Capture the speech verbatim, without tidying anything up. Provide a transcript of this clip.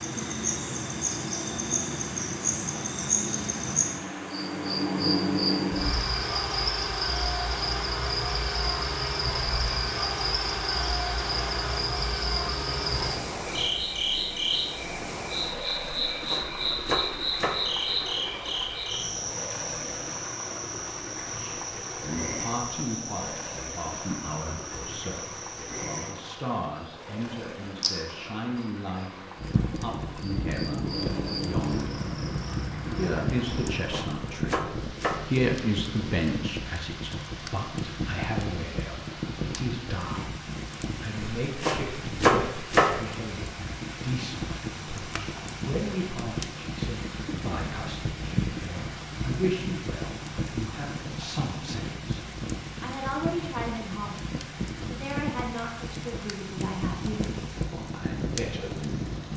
尽快half an hour or so, while the stars enter into their shining light up in heaven beyond. Here is the chestnut tree. Here is the bench at its but I have a way out. It is dark. I makeshift decent. When we parted, she said, by custom, I wish you well. You have some sense. I had already tried at home, but there I had not such good reason as I have here. I am better than you.